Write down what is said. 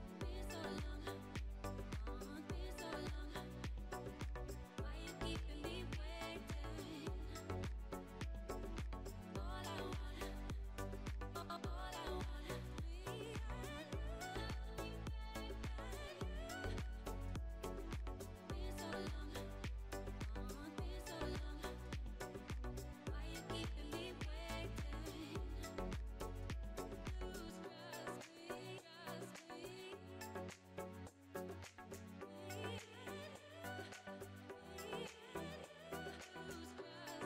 (no speech)